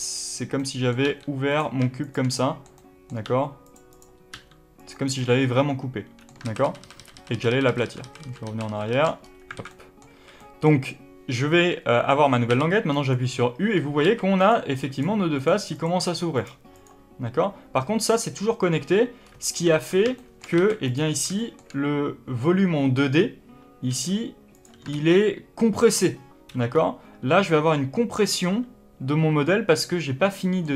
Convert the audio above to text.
c'est comme si j'avais ouvert mon cube comme ça, d'accord? C'est comme si je l'avais vraiment coupé, d'accord? Et que j'allais l'aplatir. Je vais revenir en arrière. Hop. Donc, je vais avoir ma nouvelle languette. Maintenant, j'appuie sur U et vous voyez qu'on a effectivement nos deux faces qui commencent à s'ouvrir. D'accord? Par contre, ça, c'est toujours connecté. Ce qui a fait que, eh bien ici, le volume en 2D, ici, il est compressé. D'accord? Là, je vais avoir une compression de mon modèle parce que j'ai pas fini de